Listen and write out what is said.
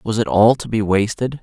Was it all to be wasted?